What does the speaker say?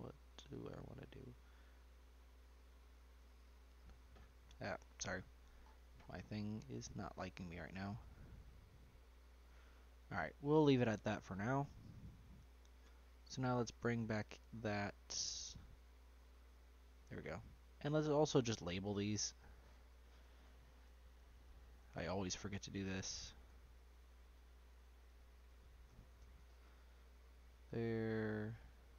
What do I want to do? Ah, sorry. My thing is not liking me right now. Alright, we'll leave it at that for now. So now let's bring back that. There we go. And let's also just label these. I always forget to do this. There.